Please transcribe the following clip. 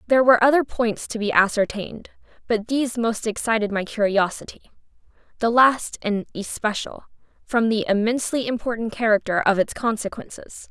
There were other points to be ascertained, but these most excited my curiosity. The last and especial, from the immensely important character of its consequences.